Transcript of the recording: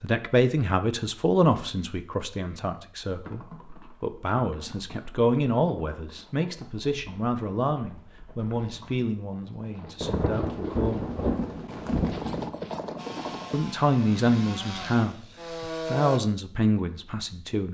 The deck bathing habit has fallen off since we crossed the Antarctic Circle, but Bowers has kept going in all weathers. Makes the position rather alarming when one is feeling one's way into some doubtful corner. What time these animals must have. Thousands of penguins passing to and